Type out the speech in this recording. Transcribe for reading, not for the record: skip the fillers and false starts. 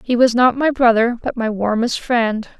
He was not my brother, but my warmest friend.